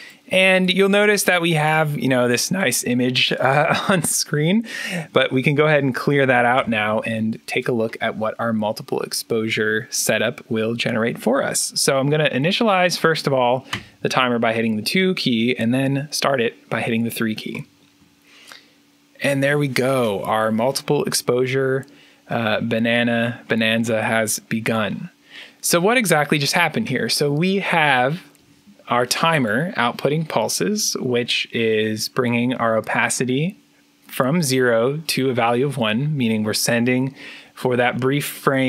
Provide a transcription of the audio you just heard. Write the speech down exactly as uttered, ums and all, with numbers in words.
And you'll notice that we have, you know, this nice image uh, on screen, but we can go ahead and clear that out now and take a look at what our multiple exposure setup will generate for us. So I'm going to initialize, first of all, the timer by hitting the two key and then start it by hitting the three key. And there we go. Our multiple exposure uh, banana bonanza has begun. So what exactly just happened here? So we have our timer outputting pulses, which is bringing our opacity from zero to a value of one, meaning we're sending for that brief frame